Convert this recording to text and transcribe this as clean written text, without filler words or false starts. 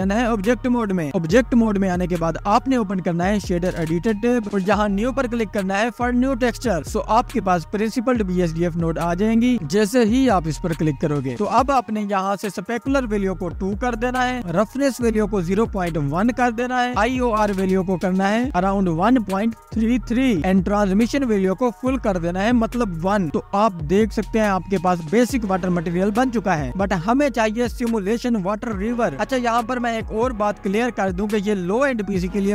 है object mode में। Object mode में आने के बाद आपने ओपन करना है शेडर एडिटर टैब और जहां न्यू पर क्लिक करना है फॉर न्यू टेक्सचर। सो आपके पास प्रिंसिपल्ड BSDF नोड आ जाएंगी। जैसे ही आप इस पर क्लिक करोगे तो अब आपने यहाँ से स्पेकुलर वैल्यू को 2 कर देना है, रफनेस वैल्यू को 0.1 कर देना है, IOR वैल्यू को करना है अराउंड 1.33 एंड ट्रांसमिशन वैल्यू को फुल कर देना है मतलब 1। तो आप देख सकते हैं आपके पास बेसिक वाटर मटेरियल बन चुका है, बट हमें चाहिए सिमुलेशन वाटर रिवर। अच्छा, यहाँ पर मैं एक और बात क्लियर कर दूं कि ये लो एंड PC के लिए